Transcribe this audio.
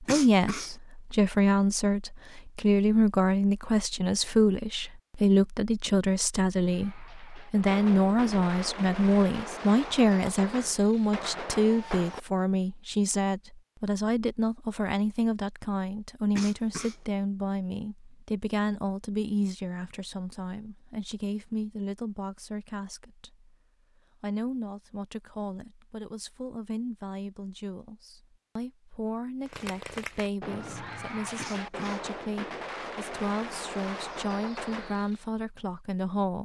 "Oh yes," Geoffrey answered, clearly regarding the question as foolish. They looked at each other steadily, and then Nora's eyes met Molly's. "My chair is ever so much too big for me," she said. But as I did not offer anything of that kind, only made her sit down by me, they began all to be easier after some time, and she gave me the little boxer casket. I know not what to call it, but it was full of invaluable jewels. "My poor neglected babies," said Mrs. Hunt tragically, as 12 strokes chimed from the grandfather clock in the hall.